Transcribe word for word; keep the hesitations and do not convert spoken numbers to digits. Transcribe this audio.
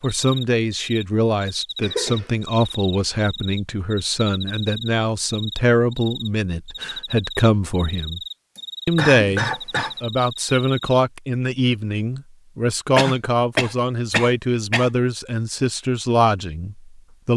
For some days she had realized that something awful was happening to her son, and that now some terrible minute had come for him. Same day, about seven o'clock in the evening, Raskolnikov was on his way to his mother's and sister's lodging.